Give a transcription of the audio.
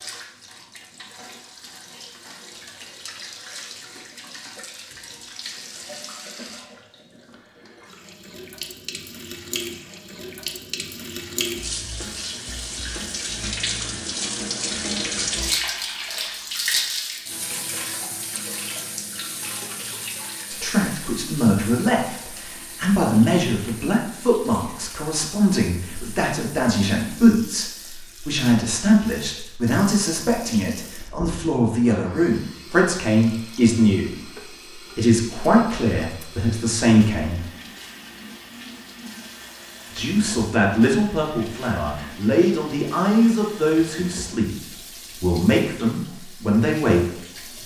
Track puts the murderer left, and by the measure of the black footmarks corresponding with that of Dajijang's boots, which I had established, without his suspecting it, on the floor of the yellow room. Fred's cane is new. It is quite clear that it's the same cane. Juice of that little purple flower laid on the eyes of those who sleep will make them, when they wake,